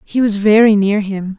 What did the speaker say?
He was very near him.